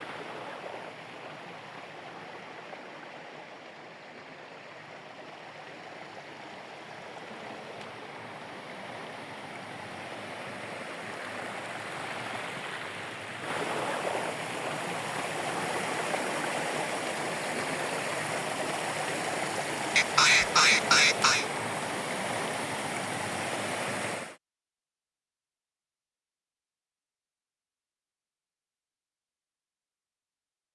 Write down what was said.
(no speech)